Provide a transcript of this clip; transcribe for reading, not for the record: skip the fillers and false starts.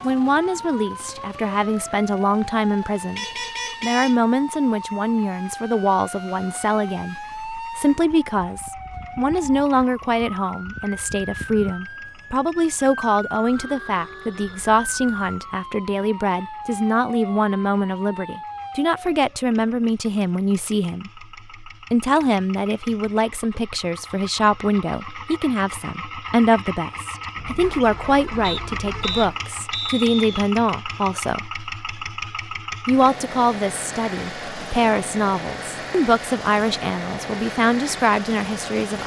When one is released after having spent a long time in prison, there are moments in which one yearns for the walls of one's cell again, simply because one is no longer quite at home in a state of freedom, probably so-called owing to the fact that the exhausting hunt after daily bread does not leave one a moment of liberty. Do not forget to remember me to him when you see him, and tell him that if he would like some pictures for his shop window, he can have some, and of the best. I think you are quite right to take the books to the Indépendant also. You ought to call this study Paris novels. Books of Irish annals will be found described in our histories of